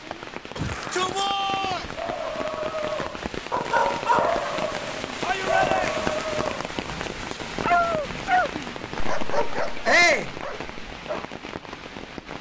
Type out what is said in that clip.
2 more! Are you ready? Hey!